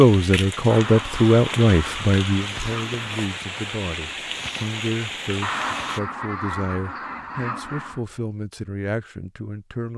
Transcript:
Those that are called up throughout life by the imperative needs of the body, hunger, thirst, sexual desire, hence wish fulfillments in reaction to internal